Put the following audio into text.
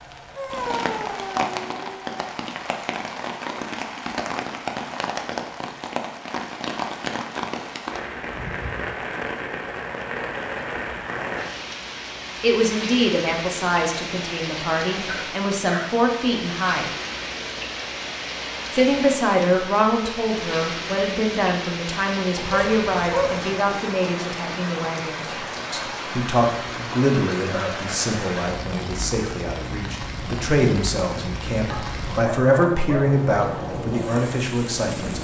It was indeed of ample size to contain the party, and was some 4 feet in height. Sitting beside her, Ronald told her what had been done from the time when his party arrived and beat off the natives attacking the wagon. He talked glibly about the simple life when he was safely out of reach, betrayed themselves in camp by forever peering about for the artificial excitement